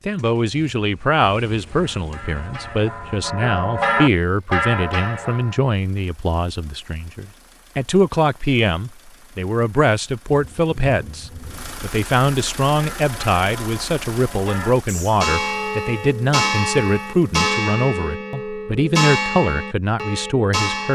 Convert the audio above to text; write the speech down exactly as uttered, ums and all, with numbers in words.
Thambo is usually proud of his personal appearance, but just now fear prevented him from enjoying the applause of the strangers. At two o'clock p m, they were abreast of Port Phillip Heads, but they found a strong ebb tide with such a ripple and broken water that they did not consider it prudent to run over it. But even their color could not restore his courage.